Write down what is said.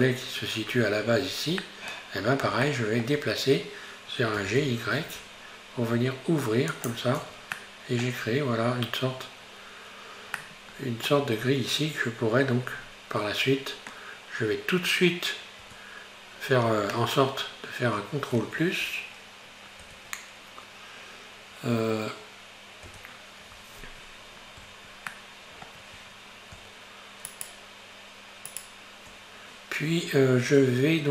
qui se situe à la base ici, et bien pareil, je vais déplacer sur un GY pour venir ouvrir comme ça, et j'ai créé voilà une sorte de grille ici que je pourrais donc par la suite, je vais tout de suite faire en sorte de faire un CTRL+, puis je vais donc